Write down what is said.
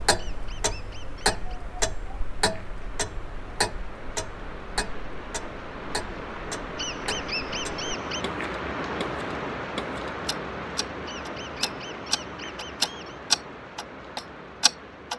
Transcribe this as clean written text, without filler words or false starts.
(no speech)